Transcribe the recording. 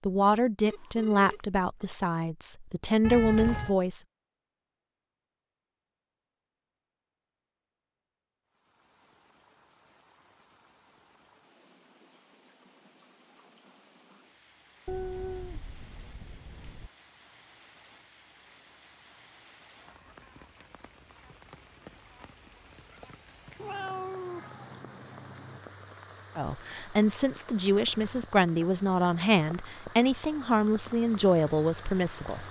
The water dipped and lapped about the sides. The tender woman's voice and since the Jewish Mrs. Grundy was not on hand, anything harmlessly enjoyable was permissible.